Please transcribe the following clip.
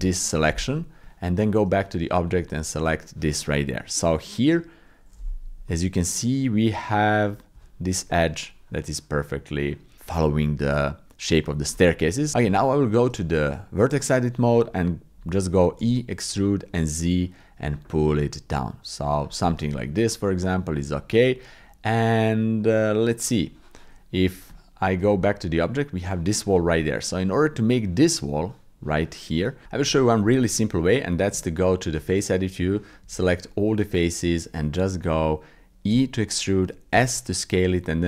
this selection and then go back to the object and select this right there. So here, as you can see, we have this edge that is perfectly following the shape of the staircases. Okay, now I will go to the vertex edit mode and just go E, extrude, and Z and pull it down. So something like this, for example, is okay. And let's see, if I go back to the object, we have this wall right there. So in order to make this wall right here, I will show you one really simple way, and that's to go to the face edit view, select all the faces and just go E to extrude, S to scale it, and then